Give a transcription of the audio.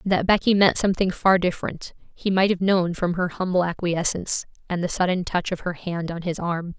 that Becky meant something far different. He might have known from her humble acquiescence and the sudden touch of her hand on his arm.